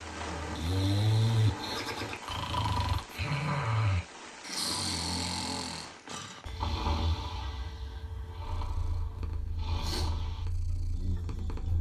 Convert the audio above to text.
(no speech)